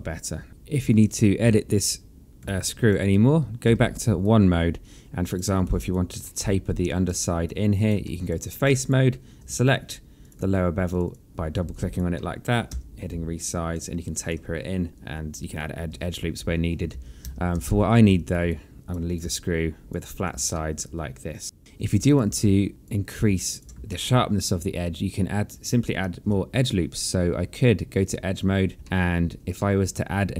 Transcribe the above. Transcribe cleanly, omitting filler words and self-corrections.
better. If you need to edit this screw anymore, go back to 1 mode, and for example if you wanted to taper the underside in here, you can go to face mode, select the lower bevel by double clicking on it like that, hitting resize, and you can taper it in, and you can add edge loops where needed. For what I need though, I'm going to leave the screw with flat sides like this. If you do want to increase the sharpness of the edge, you can simply add more edge loops. So I could go to edge mode, and if I was to add